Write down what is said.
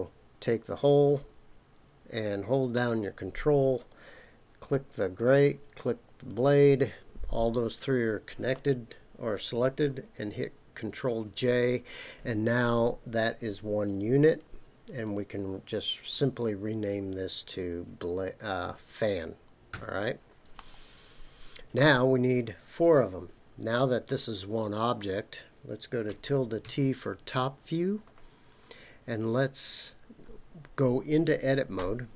take the hole and hold down your control, click the grate, click the blade, all those three are connected or selected, and hit Control J, and now that is one unit, and we can just simply rename this to fan. Alright, now we need 4 of them. Now that this is one object, let's go to ~T for top view, and let's go into edit mode.